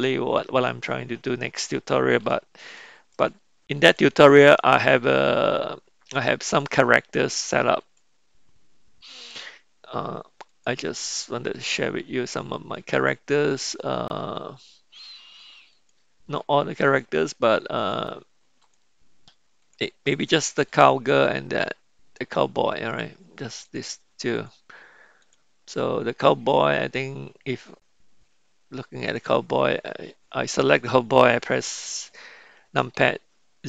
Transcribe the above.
what I'm trying to do next tutorial, but in that tutorial I have some characters set up. I just wanted to share with you some of my characters, not all the characters, but maybe just the cowgirl and the cowboy. All right, just these two. So the cowboy, I think if looking at the cowboy, I select the cowboy, I press numpad